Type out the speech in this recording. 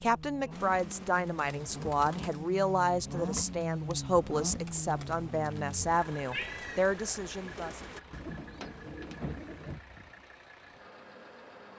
Captain McBride's dynamiting squad had realized that a stand was hopeless except on Van Ness Avenue. Their decision thus...